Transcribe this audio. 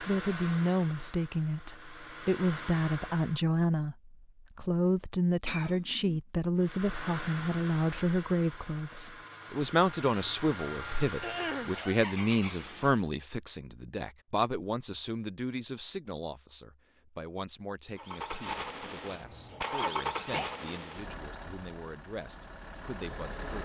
There could be no mistaking it. It was that of Aunt Joanna, clothed in the tattered sheet that Elizabeth Houghton had allowed for her grave clothes. It was mounted on a swivel or pivot, which we had the means of firmly fixing to the deck. Bob at once assumed the duties of signal officer, by once more taking a peep at the glass, further incensed the individuals to whom they were addressed, could they but prove.